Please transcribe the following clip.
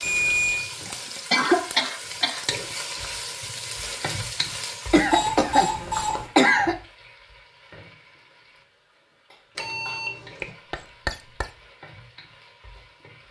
(no speech)